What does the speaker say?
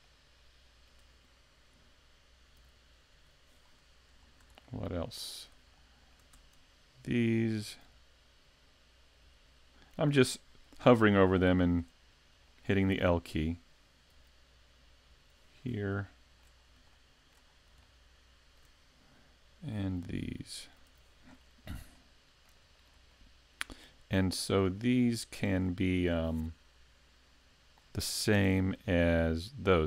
What else? These. I'm just hovering over them and hitting the L key. Here. And these. And so these can be the same as those.